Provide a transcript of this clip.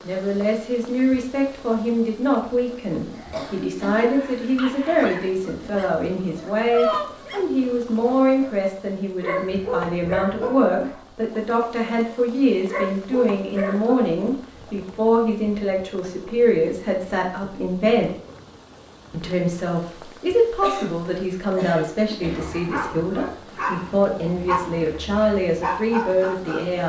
Nevertheless, his new respect for him did not weaken. He decided that he was a very decent fellow in his way, and he was more impressed than he would admit by the amount of work that the doctor had for years been doing in the morning before his intellectual superiors had sat up in bed. And to himself, "Is it possible that he's come down specially to see this Hilda?" He thought enviously of Charlie as a free bird of the air,